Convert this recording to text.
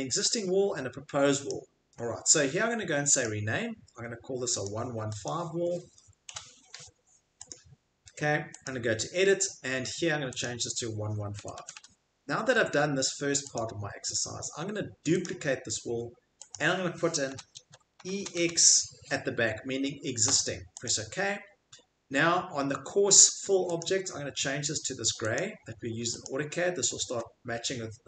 existing wall and a proposed wall. All right, so here I'm going to go and say rename. I'm going to call this a 115 wall. Okay, I'm going to go to edit, and here I'm going to change this to 115. Now that I've done this first part of my exercise, I'm going to duplicate this wall, and I'm going to put an EX at the back, meaning existing. Press OK. Now on the course fill object, I'm going to change this to this gray that we used in AutoCAD. This will start matching with